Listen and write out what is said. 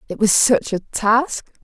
It was such a task.